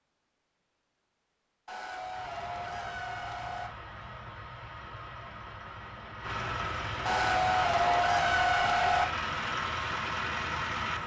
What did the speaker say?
(no speech)